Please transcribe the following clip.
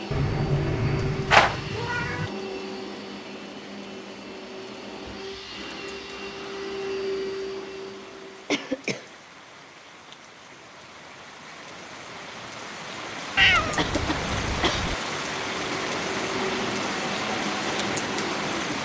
(no speech)